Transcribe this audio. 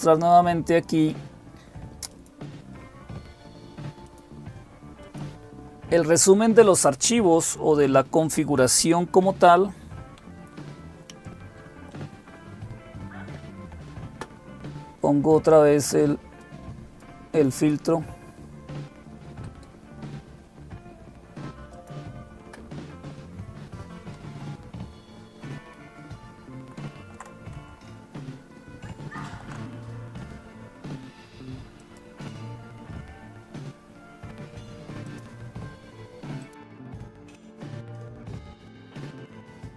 nuevamente aquí el resumen de los archivos o de la configuración como tal. Pongo otra vez el filtro.